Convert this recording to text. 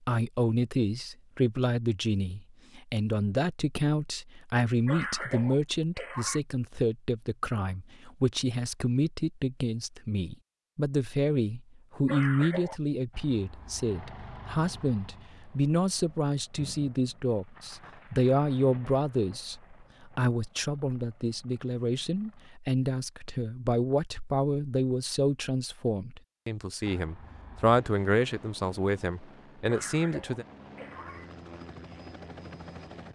"I own it is," replied the genie, "and on that account I remit the merchant the second third of the crime which he has committed against me." But the fairy, who immediately appeared, said, "Husband, be not surprised to see these dogs. They are your brothers." I was troubled at this declaration, and asked her by what power they were so transformed. Came to see him, tried to ingratiate themselves with him, and it seemed to them